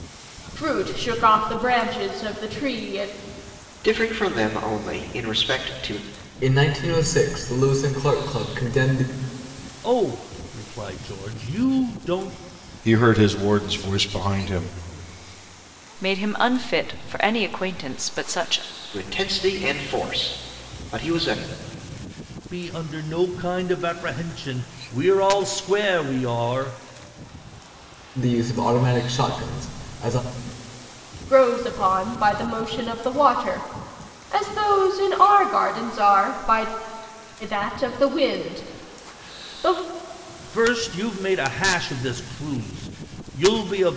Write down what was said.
Fruit shook off the branches of the tree and... differing from them only in respect to... In 1906, the Lewis and Clark Club condemned... Oh, replied George, you don't... He heard his warden's voice behind him. Made him unfit for any acquaintance but such... intensity and force. But he was a... Be under no kind of apprehension. We're all square, we are. The use of automatic shotguns as a... grows upon by the motion of the water, as those in our gardens are by that of the wind. First, you've made a hash of this cruise. You'll be a